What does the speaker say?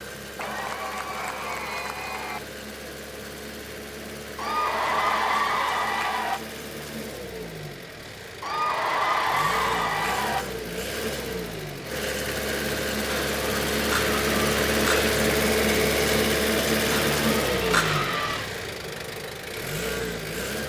(no speech)